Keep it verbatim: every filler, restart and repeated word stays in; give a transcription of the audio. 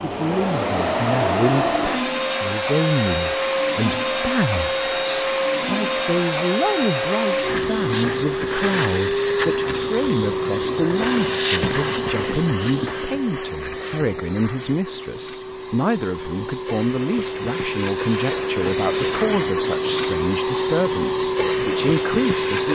It lingers now in pictures only, and dance like those long bright bands of cloud that train across the landscape of Japanese painters. Peregrine and his mistress, neither of whom could form the least rational conjecture about the cause of such strange disturbance, which increased as the